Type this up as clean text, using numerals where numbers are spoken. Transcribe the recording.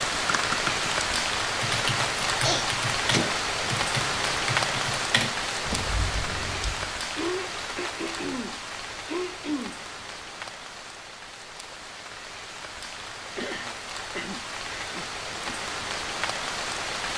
(no speech)